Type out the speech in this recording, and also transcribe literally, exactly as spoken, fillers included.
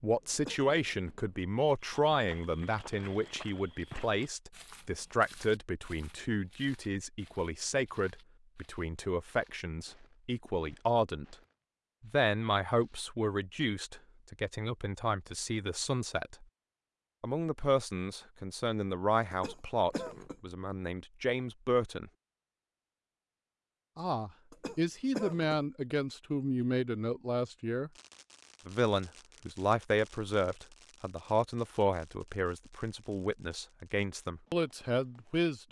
What situation could be more trying than that in which he would be placed, distracted between two duties equally sacred, between two affections equally ardent? Then my hopes were reduced to getting up in time to see the sunset. Among the persons concerned in the Rye House plot was a man named James Burton. Ah, is he the man against whom you made a note last year? The villain, whose life they had preserved, had the heart and the forehead to appear as the principal witness against them. Bullet's head whizzed